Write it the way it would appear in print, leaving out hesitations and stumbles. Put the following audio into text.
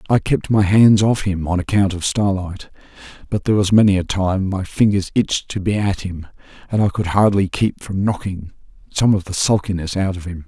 I kept my hands off him on account of Starlight, but there was many a time my fingers itched to be at him, and I could hardly keep from knocking some of the sulkiness out of him.